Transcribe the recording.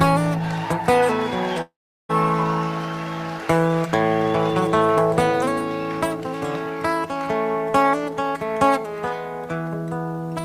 (no speech)